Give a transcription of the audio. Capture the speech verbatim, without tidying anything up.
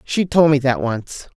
She told me that once.